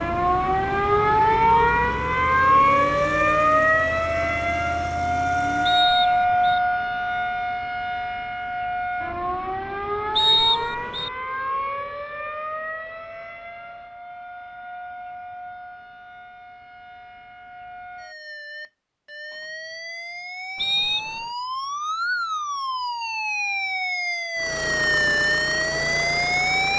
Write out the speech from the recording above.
(no speech)